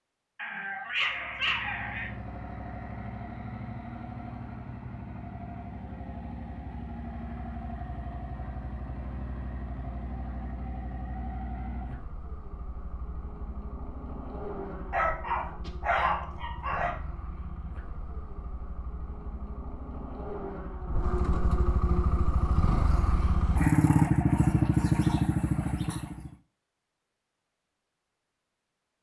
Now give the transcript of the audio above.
(no speech)